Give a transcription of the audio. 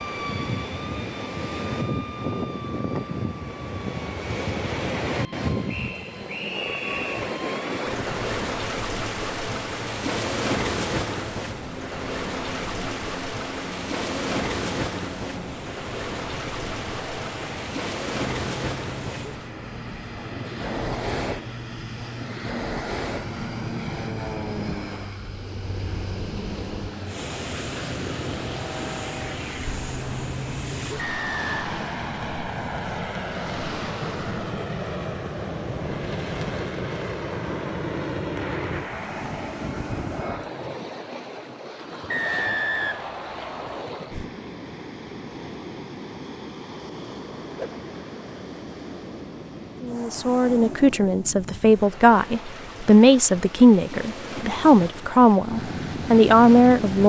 The sword and accoutrements of the fabled Guy, the mace of the Kingmaker, the helmet of Cromwell, and the armour of